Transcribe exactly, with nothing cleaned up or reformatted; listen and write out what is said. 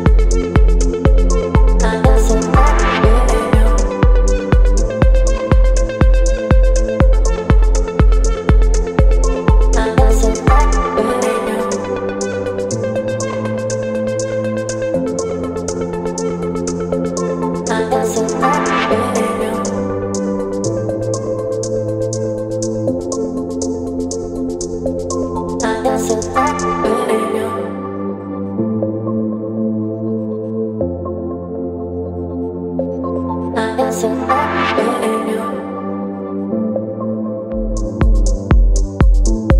(no speech)